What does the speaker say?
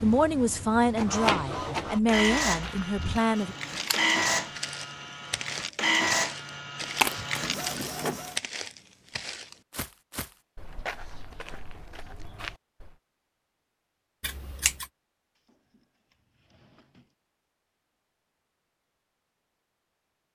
The morning was fine and dry, and Marianne, in her plan of